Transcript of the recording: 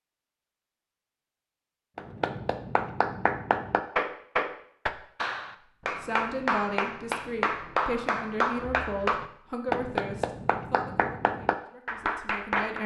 Sound in body, discreet, patient under heat or cold, hunger or thirst, thought the qualifications requisite to make a knight